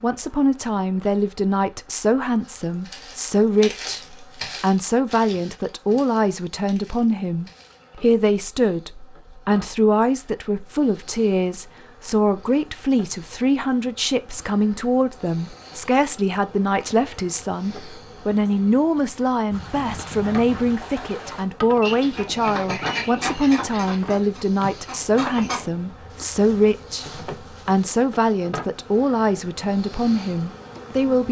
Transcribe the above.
Once upon a time there lived a knight so handsome, so rich, and so valiant that all eyes were turned upon him. Here they stood, and through eyes that were full of tears saw a great fleet of 300 ships coming toward them. Scarcely had the knight left his son, when an enormous lion burst from a neighboring thicket and bore away the child. Once upon a time there lived a knight so handsome, so rich, and so valiant that all eyes were turned upon him. They will